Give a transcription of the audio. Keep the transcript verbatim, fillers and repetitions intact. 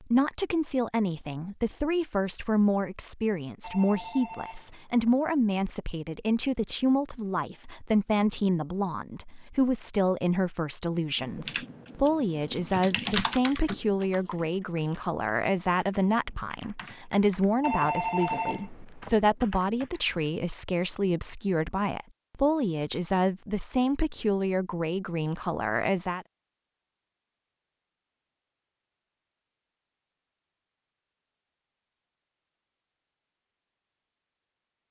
Not to conceal anything, the three first were more experienced, more heedless, and more emancipated into the tumult of life than Fantine the blonde, who was still in her first illusions. Foliage is of the same peculiar gray-green color as that of the nut pine, and is worn about as loosely, so that the body of the tree is scarcely obscured by it. Foliage is of the same peculiar gray-green color as that